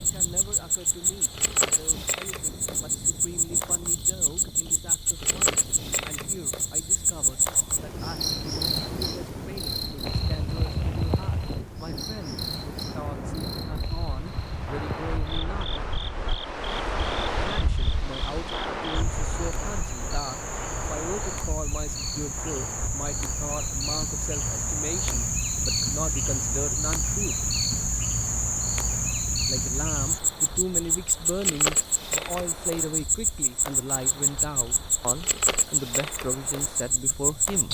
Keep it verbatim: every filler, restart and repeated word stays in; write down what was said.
can never occur to me that there was anything but supremely funny joke in this act of fun. And here I discovered that I had given serious pain to this cancerous little heart. My friend would start singing on very bravely now. Mentioned my outer appearance is so handsome that if I were to call myself beautiful, it might be thought a mark of self-estimation, but could not be considered an untruth. Like a lamp with too many wicks burning, the oil faded away quickly and the light went out on and the best provisions set before him.